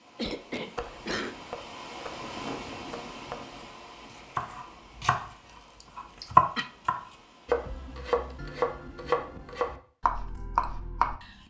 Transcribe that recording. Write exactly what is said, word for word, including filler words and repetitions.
(no speech)